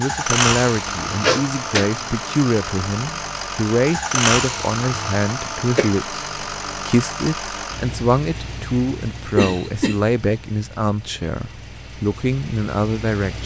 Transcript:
With the familiarity and easy grace peculiar to him, he raised the maid of honor's hand to his lips, kissed it, and swung it to and fro as he lay back in his arm chair, looking in another direction.